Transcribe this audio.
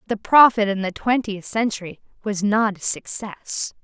The Prophet in the 20th century was not a success.